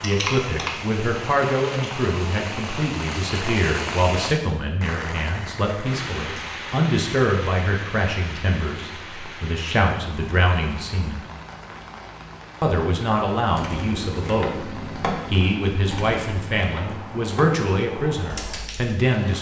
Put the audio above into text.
The Ecliptic, with her cargo and crew, had completely disappeared, while the signalman near at hand slept peacefully, undisturbed by her crashing timbers, or the shouts of the drowning seamen. My brother was not allowed the use of a boat. He, with his wife and family, was virtually a prisoner, condemned to